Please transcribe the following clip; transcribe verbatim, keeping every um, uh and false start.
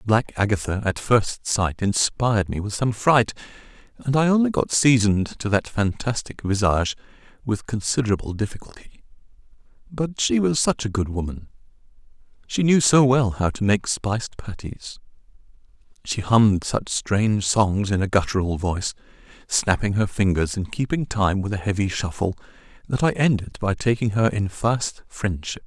Black Agatha at first sight inspired me with some fright, and I only got seasoned to that fantastic visage with considerable difficulty. But she was such a good woman. She knew so well how to make spiced patties. She hummed such strange songs in a guttural voice, snapping her fingers and keeping time with a heavy shuffle, that I ended by taking her in fast friendship.